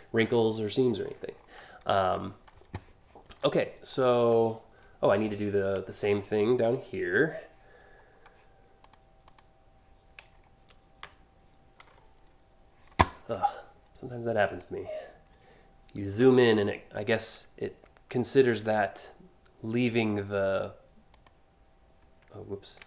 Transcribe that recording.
wrinkles or seams or anything. Okay, so, I need to do the same thing down here. Sometimes that happens to me. You zoom in and I guess it considers that leaving the, oh, whoops.